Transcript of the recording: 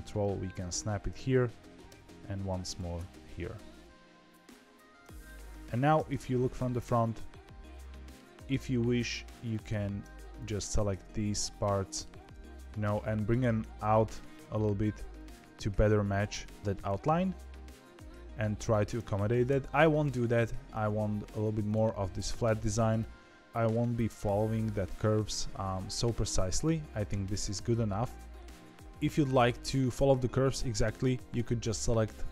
control, we can snap it here and once more here. And now if you look from the front, if you wish, you can just select these parts, you know, and bring them out a little bit to better match that outline and try to accommodate that. I won't do that. I want a little bit more of this flat design. I won't be following that curves so precisely. I think this is good enough. If you'd like to follow the curves exactly, you could just select